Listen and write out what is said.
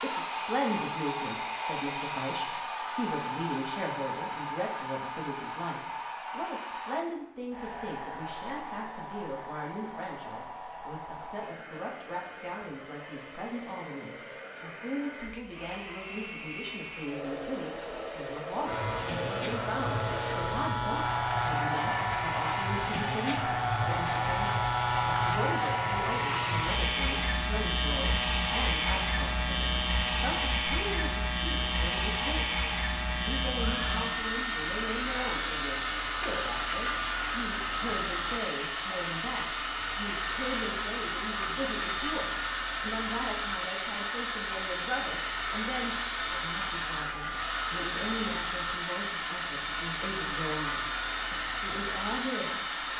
"It's a splendid movement," said Mr. Fyshe. He was leading shareholder and director of the Citizens' Life. "What a splendid thing to think that we shan't have to deal for our new franchise with a set of corrupt rapscallions like these present aldermen. As soon as people began to look into the condition of things in the city, they were appalled at what they found. For God bless, did we not, have ushered into the city," said Mr. Fyshe, "a global creative and medicine strange way and agriculturism, some peculiar dispute for the estate. We get a new councilman and they name their own figure. Good, Ashley. You've heard them say more than that. You've heard them say that he's a bigoted fool. And on that account I try to face him the way your brother, and then—" "It will not be flattering, and it would only matter if he won't have effort to think over your life. It is all his.